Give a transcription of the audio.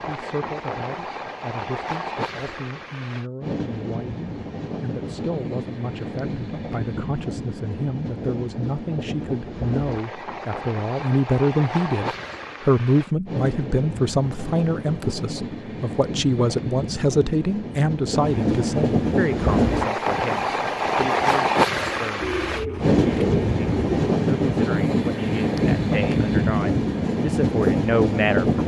encircle about it at a distance that alternately narrowed and widened, and that still wasn't much affected by the consciousness in him that there was nothing she could know, after all, any better than he did. Her movement might have been for some finer emphasis of what she was at once hesitating and deciding to say. Very common sense for him. Considering what he did that day under God, this afforded no matter for